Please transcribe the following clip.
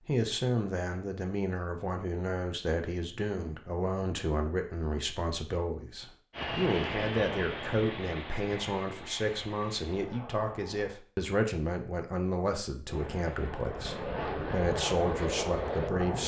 He assumed then the demeanor of one who knows that he is doomed alone to unwritten responsibilities. You ain't had that there coat and them pants on for 6 months, and yet you talk as if his regiment went unmolested to a camping place, and its soldiers slept the brave